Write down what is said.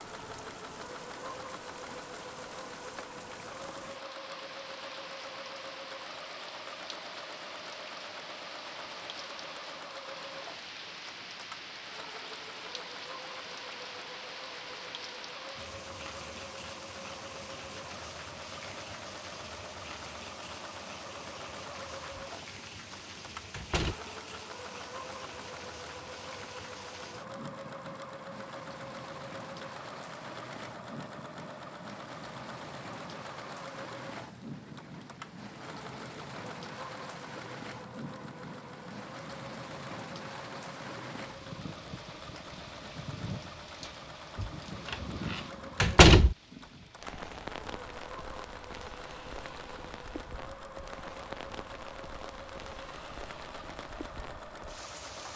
(no speech)